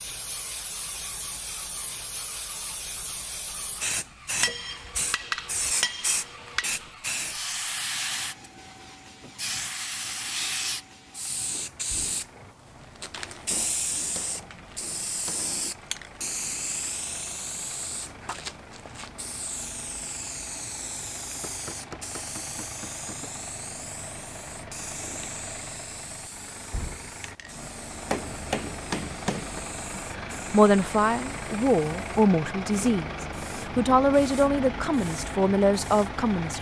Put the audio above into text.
More than fire, war, or mortal disease, who tolerated only the commonest formulas of commonest